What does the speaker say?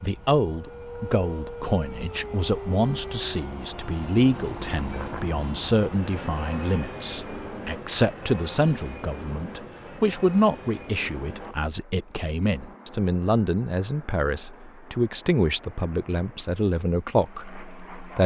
The old gold coinage was at once seized to be legal tender beyond certain defined limits, except to the central government, which would not reissue it as it came in. In London, as in Paris, to extinguish the public lamps at 11 o'clock,